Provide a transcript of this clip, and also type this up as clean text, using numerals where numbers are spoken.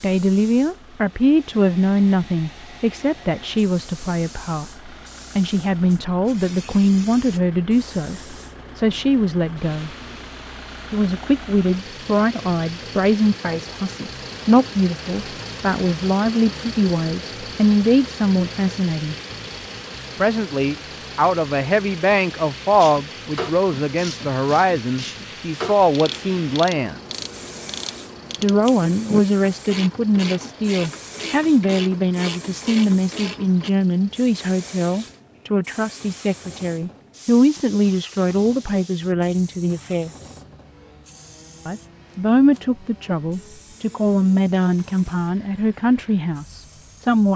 Lady Olivia appeared to have known nothing except that she was to play a part, and she had been told that the Queen wanted her to do so, so she was let go. She was a quick-witted, bright-eyed, brazen-faced hussy, not beautiful, but with lively, pretty ways, and indeed somewhat fascinating. Presently, out of a heavy bank of fog which rose against the horizon, he saw what seemed land. De Rohan was arrested and put in the Bastille, having barely been able to send a message in German to his hotel to a trusty secretary, who instantly destroyed all the papers relating to the affair. But Boehmer took the trouble to call on Madame Campan at her country house, somewhat